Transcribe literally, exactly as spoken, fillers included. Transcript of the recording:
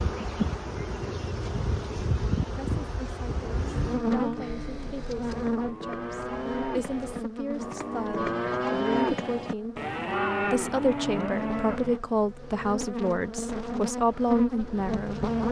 Is in the severest style of Louis the fourteenth. This other chamber, properly called the House of Lords, was oblong and narrow.